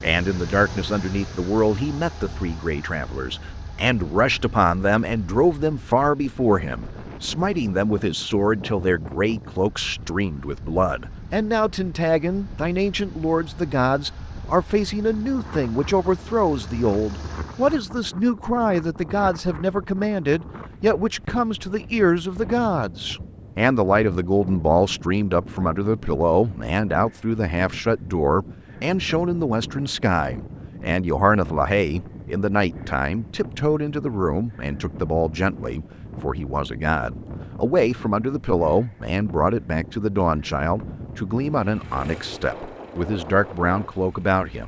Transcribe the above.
And in the darkness underneath the world he met the 3 grey travelers, and rushed upon them and drove them far before him, smiting them with his sword till their grey cloaks streamed with blood. And now Tintaggon, thine ancient lords the gods, are facing a new thing which overthrows the old. What is this new cry that the gods have never commanded, yet which comes to the ears of the gods?" And the light of the golden ball streamed up from under the pillow, and out through the half-shut door, and shone in the western sky. And Yoharneth Lahai, in the night time, tiptoed into the room, and took the ball gently, for he was a god, away from under the pillow, and brought it back to the Dawnchild, to gleam on an onyx step, with his dark brown cloak about him.